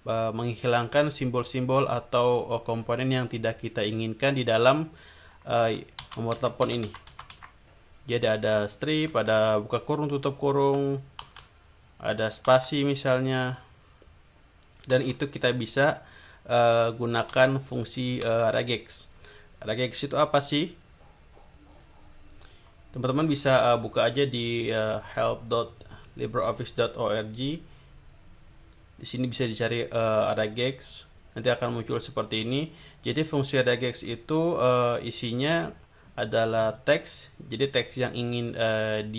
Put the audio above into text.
menghilangkan simbol-simbol atau komponen yang tidak kita inginkan di dalam nomor telepon ini. Jadi ada strip, ada buka kurung, tutup kurung, ada spasi misalnya, dan itu kita bisa gunakan fungsi regex. Regex itu apa sih? Teman-teman bisa buka aja di help.libreoffice.org. Di sini bisa dicari regex, nanti akan muncul seperti ini. Jadi fungsi regex itu isinya adalah teks. Jadi teks yang ingin